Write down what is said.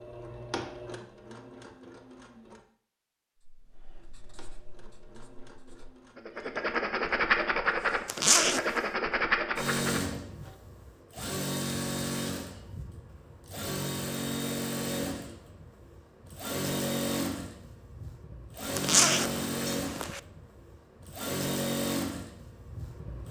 (no speech)